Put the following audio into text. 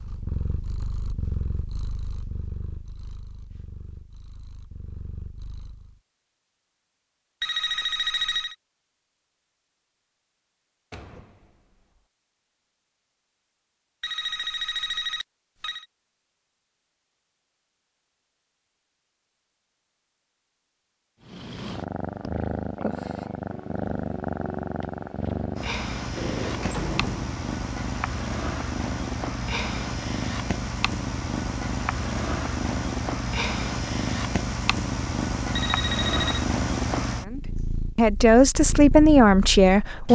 Had dozed asleep in the armchair